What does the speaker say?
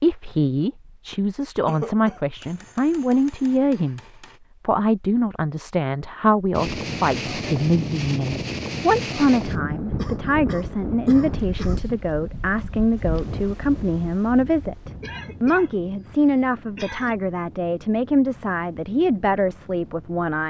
If he chooses to answer my question, I am willing to hear him, for I do not understand how we are to fight in the evening. Once upon a time, the tiger sent an invitation to the goat, asking the goat to accompany him on a visit. The monkey had seen enough of the tiger that day to make him decide that he had better sleep with one eye